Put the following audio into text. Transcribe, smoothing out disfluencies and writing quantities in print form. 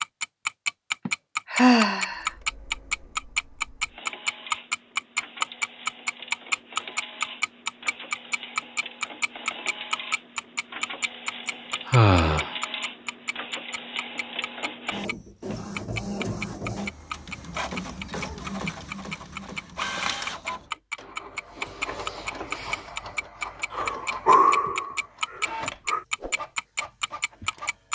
(no speech)